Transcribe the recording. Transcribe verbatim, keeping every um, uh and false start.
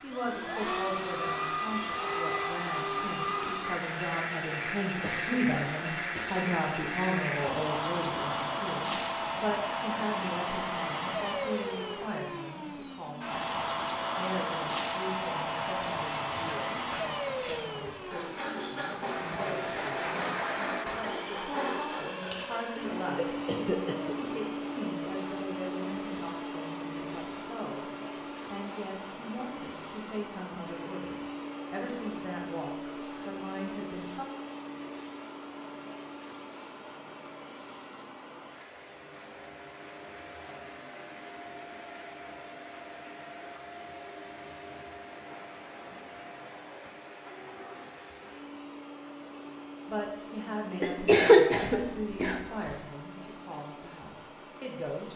He was, of course, altogether unconscious what, when at King's, his cousin John had intended to do by him, had not the honourable old lady interfered; but he had made up his mind that he would require him to call at Mary had proved him excessively severe as to Stephen's persecution of the marriage of his niece, but the poor father was hardly allowed to speak. It seemed as though there were nothing else for him but to go, and yet he wanted to say some other word. Ever since that walk her mind had been troubled. But he had made up his mind that duty required him to call at the house. He did go